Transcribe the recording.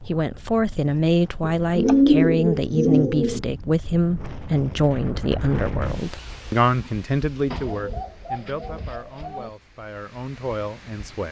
He went forth in a May twilight, carrying the evening beefsteak with him, and joined the underworld. Gone contentedly to work, and built up our own wealth by our own toil and sweat.